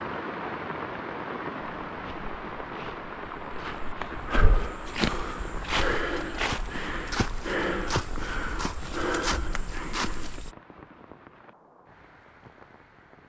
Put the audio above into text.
(no speech)